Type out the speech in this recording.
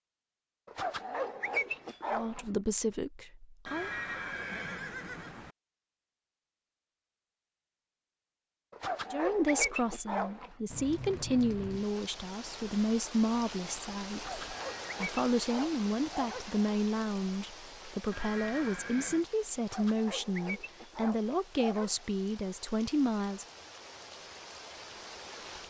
Part of the Pacific. During this crossing, the sea continually launched us with the most marvellous sights. I followed him and went back to the main lounge. The propeller was instantly set in motion, and the log gave our speed as 20 miles.